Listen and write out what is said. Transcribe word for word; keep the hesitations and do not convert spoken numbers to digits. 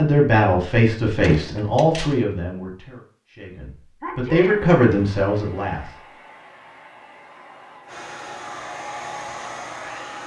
their battle face to face, and all three of them were terror shaken. But they recovered themselves at last.